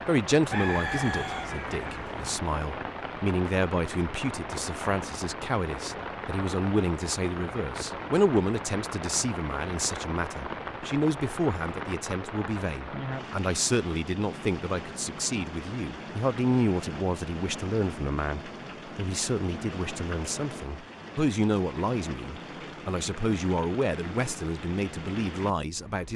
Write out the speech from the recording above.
"Very gentlemanlike, isn't it?" said Dick, with a smile, meaning thereby to impute it to Sir Francis's cowardice, that he was unwilling to say the reverse. When a woman attempts to deceive a man in such a matter, she knows beforehand that the attempt will be vain. And I certainly did not think that I could succeed with you. He hardly knew what it was that he wished to learn from the man, though he certainly did wish to learn something. I suppose you know what lies mean, and I suppose you are aware that Weston has been made to believe lies about his